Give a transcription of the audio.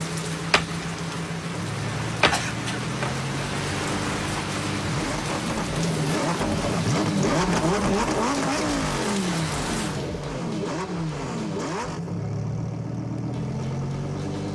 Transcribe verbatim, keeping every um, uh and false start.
(no speech)